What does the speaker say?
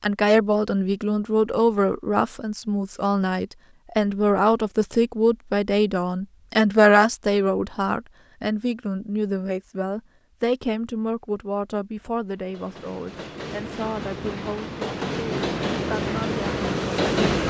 and Geirbold and Wiglund rode over rough and smooth all night, and were out of the thick wood by day-dawn. And whereas they rode hard, and Wiglund knew the ways well, they came to Mirkwood Water before the day was old, and saw that the host was still, but not yet.